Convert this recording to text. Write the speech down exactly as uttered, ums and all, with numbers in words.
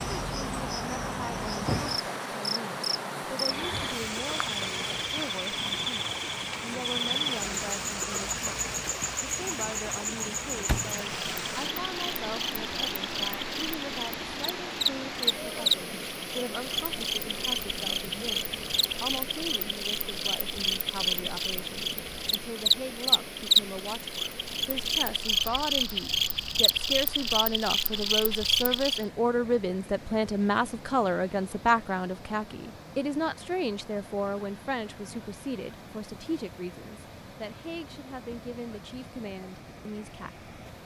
Broad and deep, yet scarcely broad enough for the rows of service and order ribbons that plant a mass of color against the background of khaki. It is not strange, therefore, when French was superseded, for strategic reasons, that Haig should have been given the chief command in these khaki.